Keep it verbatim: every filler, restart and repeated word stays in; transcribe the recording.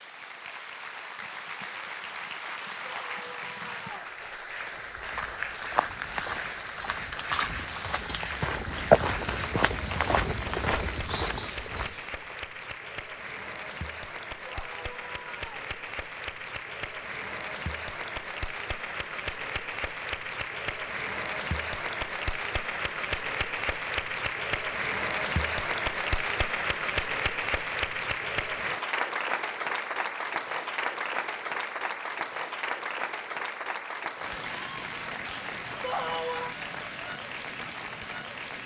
(no speech)